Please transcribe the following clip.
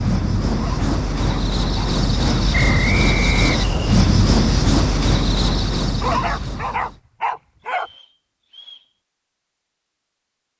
(no speech)